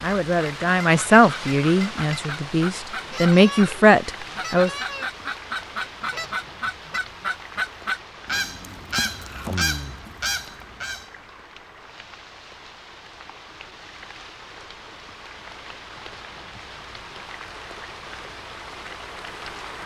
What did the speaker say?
"I would rather die myself, Beauty," answered the beast, "than make you fret.